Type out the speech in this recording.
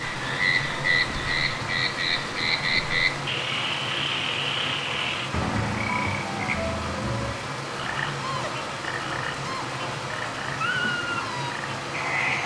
(no speech)